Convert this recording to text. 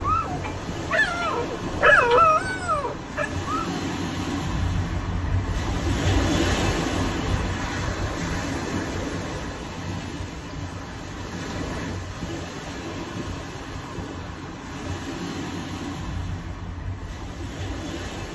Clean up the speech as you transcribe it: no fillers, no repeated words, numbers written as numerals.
(no speech)